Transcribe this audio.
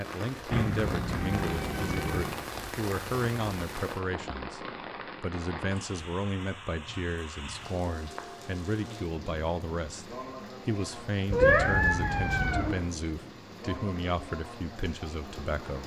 At length he endeavored to mingle with the busy group, who were hurrying on their preparations, but his advances were only met by jeers and scorn, and ridiculed by all the rest. He was fain to turn his attention to Ben Zoof, to whom he offered a few pinches of tobacco.